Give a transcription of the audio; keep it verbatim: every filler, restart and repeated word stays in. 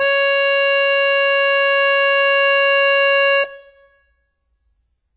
(no speech)